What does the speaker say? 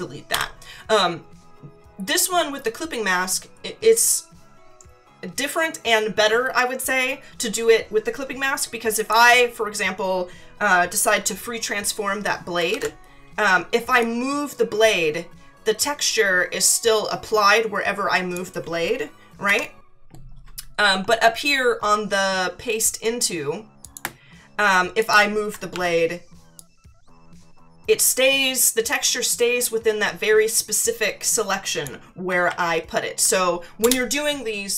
delete that. This one with the clipping mask, it's different and better, I would say, to do it with the clipping mask, because if I, for example, decide to free transform that blade, if I move the blade, the texture is still applied wherever I move the blade, right? But up here on the paste into, if I move the blade, it stays, the texture stays within that very specific selection where I put it. So when you're doing these